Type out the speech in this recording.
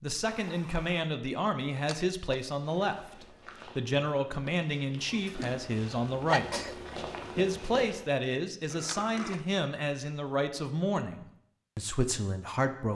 The second in command of the army has his place on the left. The general commanding in chief has his on the right. His place, that is assigned to him as in the rites of mourning. In Switzerland, heartbroken